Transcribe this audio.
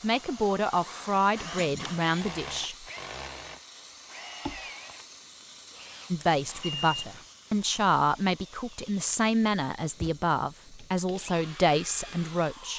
Make a border of fried bread round the dish. Baste with butter. And char may be cooked in the same manner as the above, as also dace and roach.